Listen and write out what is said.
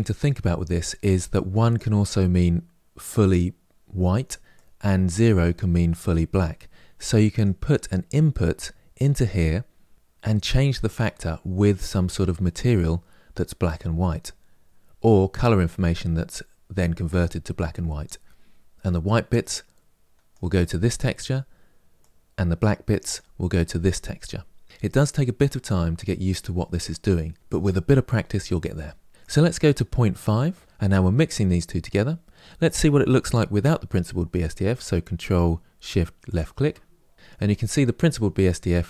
to think about with this is that 1 can also mean fully white and 0 can mean fully black. So you can put an input into here and change the factor with some sort of material that's black and white, or color information that's then converted to black and white. And the white bits will go to this texture and the black bits will go to this texture. It does take a bit of time to get used to what this is doing, but with a bit of practice you'll get there. So let's go to 0.5, and now we're mixing these two together. Let's see what it looks like without the principled BSDF, so Control Shift left click, and you can see the principled BSDF